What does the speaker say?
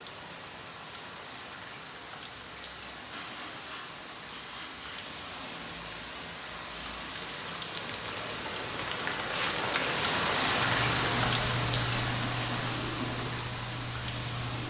(no speech)